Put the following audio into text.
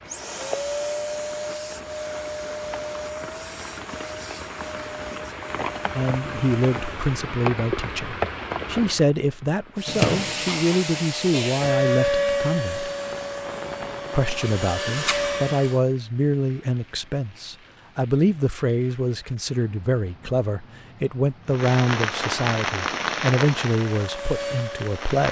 And he lived principally by teaching. She said if that were so, she really didn't see why I left the convent. Question about me, that I was merely an expense. I believe the phrase was considered very clever. It went the round of society, and eventually was put into a play.